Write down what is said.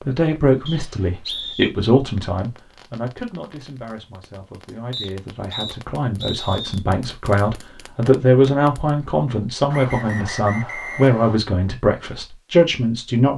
The day broke mistily. It was autumn time, and I could not disembarrass myself of the idea that I had to climb those heights and banks of cloud, and that there was an alpine convent somewhere behind the sun where I was going to breakfast. Judgments do not